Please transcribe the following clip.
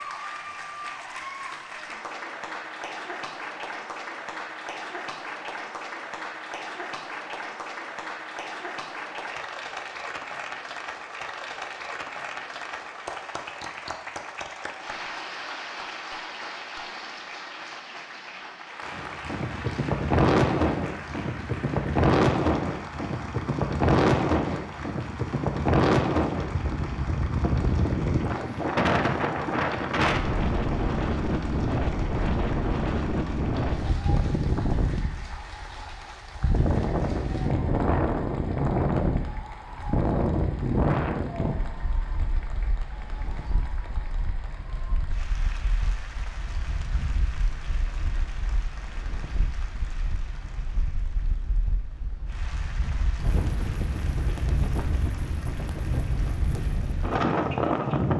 (no speech)